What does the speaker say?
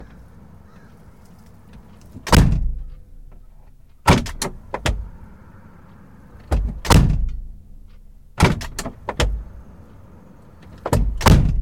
(no speech)